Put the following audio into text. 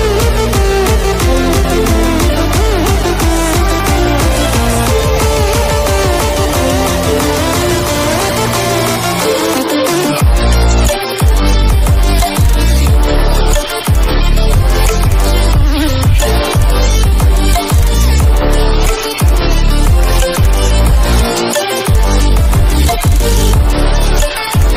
(no speech)